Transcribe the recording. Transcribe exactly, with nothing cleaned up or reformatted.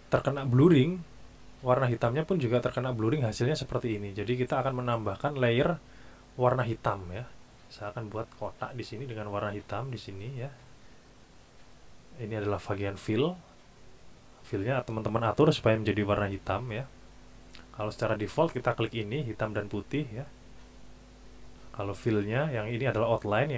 terkena blurring, warna hitamnya pun juga terkena blurring, hasilnya seperti ini. Jadi kita akan menambahkan layer warna hitam ya. Saya akan buat kotak di sini dengan warna hitam di sini ya. Ini adalah bagian fill. Fillnya teman-teman atur supaya menjadi warna hitam ya. Kalau secara default kita klik ini hitam dan putih ya. Kalau fillnya yang ini adalah outline,